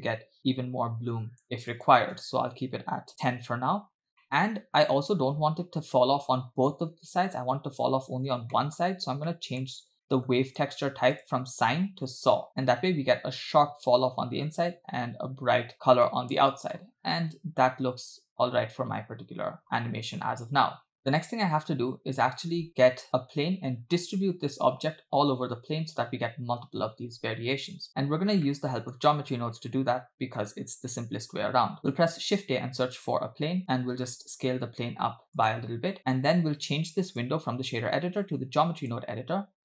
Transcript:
get even more bloom if required. So I'll keep it at 10 for now. And I also don't want it to fall off on both of the sides. I want it to fall off only on one side. So I'm going to change the wave texture type from sine to saw. And that way we get a sharp fall off on the inside and a bright color on the outside. And that looks all right for my particular animation as of now. The next thing I have to do is actually get a plane and distribute this object all over the plane so that we get multiple of these variations. And we're going to use the help of geometry nodes to do that because it's the simplest way around. We'll press Shift A and search for a plane, and we'll just scale the plane up by a little bit. And then we'll change this window from the shader editor to the geometry node editor.